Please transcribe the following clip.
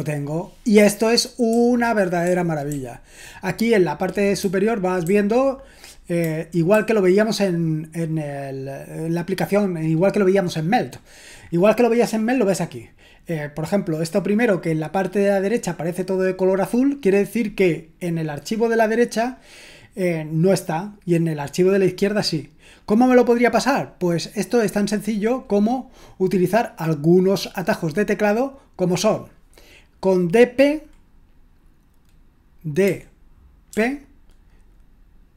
tengo, y esto es una verdadera maravilla. Aquí en la parte superior vas viendo, igual que lo veíamos en la aplicación, igual que lo veíamos en Melt. Igual que lo veías en Melt, lo ves aquí. Por ejemplo, esto primero, que en la parte de la derecha aparece todo de color azul, quiere decir que en el archivo de la derecha no está, y en el archivo de la izquierda sí. ¿Cómo me lo podría pasar? Pues esto es tan sencillo como utilizar algunos atajos de teclado, como son con DP,